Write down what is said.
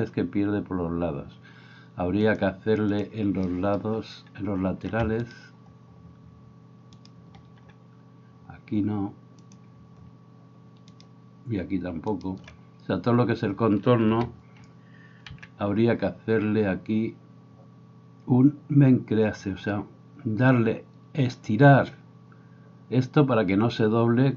que pierde por los lados. Habría que hacerle en los lados, en los laterales. Aquí no. Y aquí tampoco. O sea, todo lo que es el contorno habría que hacerle aquí un mencrease, o sea, darle, estirar esto para que no se doble